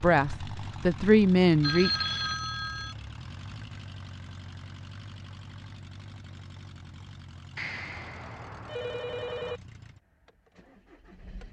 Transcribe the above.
breath, the three men reached.